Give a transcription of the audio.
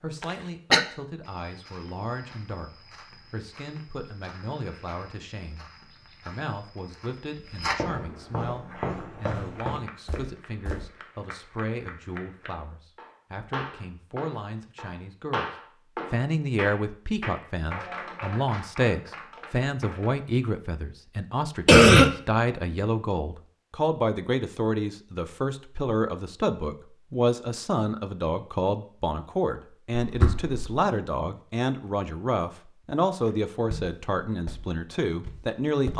Her slightly up-tilted eyes were large and dark. Her skin put a magnolia flower to shame. Her mouth was lifted in a charming smile, and her long, exquisite fingers held a spray of jeweled flowers. After it came 4 lines of Chinese girls, fanning the air with peacock fans on long staves, fans of white egret feathers and ostrich feathers dyed a yellow gold. Called by the great authorities the first pillar of the stud book, was a son of a dog called Bon Accord, and it is to this latter dog and Roger Ruff, and also the aforesaid Tartan and Splinter II, that nearly